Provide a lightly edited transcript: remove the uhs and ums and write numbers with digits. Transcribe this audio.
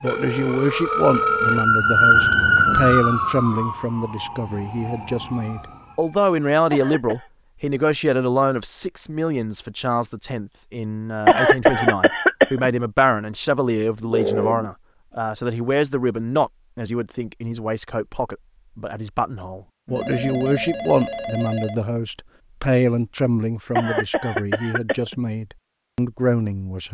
"What does your worship want?" demanded the host, pale and trembling from the discovery he had just made. Although in reality a Liberal, he negotiated a loan of $6 million for Charles X in 1829, who made him a Baron and Chevalier of the Legion of Honour, so that he wears the ribbon not, as you would think, in his waistcoat pocket, but at his buttonhole. "What does your worship want?" demanded the host, pale and trembling from the discovery he had just made. And groaning was